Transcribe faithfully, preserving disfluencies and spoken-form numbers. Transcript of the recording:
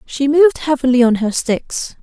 She moved heavily on her sticks.